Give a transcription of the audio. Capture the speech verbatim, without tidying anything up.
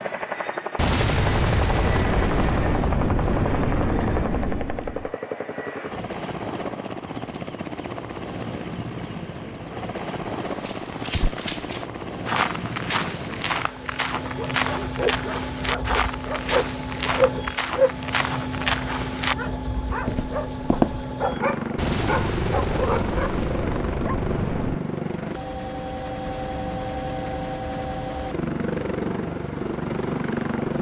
(no speech)